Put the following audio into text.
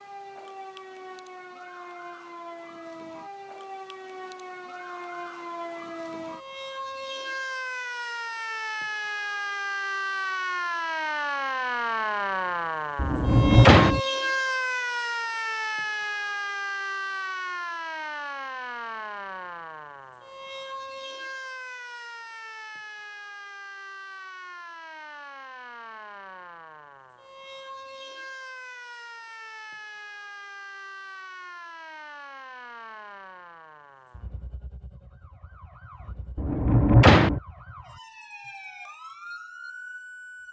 (no speech)